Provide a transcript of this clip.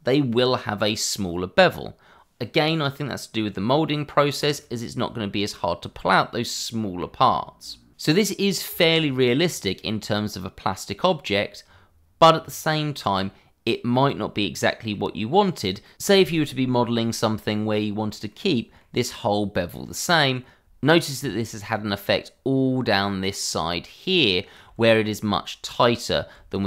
they will have a smaller bevel. Again, I think that's to do with the moulding process, as it's not going to be as hard to pull out those smaller parts. So this is fairly realistic in terms of a plastic object, but at the same time, it might not be exactly what you wanted. Say if you were to be modelling something where you wanted to keep this whole bevel the same, notice that this has had an effect all down this side here, where it is much tighter than